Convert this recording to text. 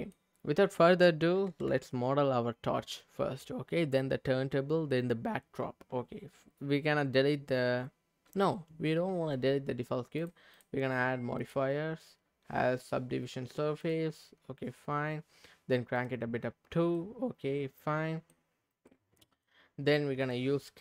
Without further ado, let's model our torch first, okay? Then the turntable, then the backdrop. Okay, we're gonna delete the... No, we don't want to delete the default cube. We're gonna add modifiers as subdivision surface. Okay, fine. Then crank it a bit up too. Okay, fine. Then we're gonna use